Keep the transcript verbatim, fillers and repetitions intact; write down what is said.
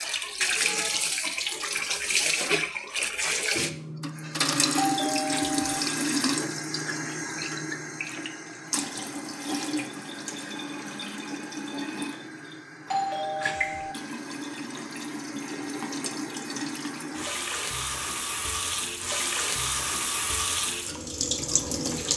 (no speech)